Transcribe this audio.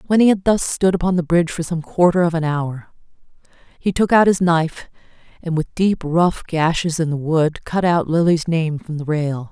When he had thus stood upon the bridge for some quarter of an hour, he took out his knife, and with deep, rough gashes in the wood, cut out Lily's name from the rail.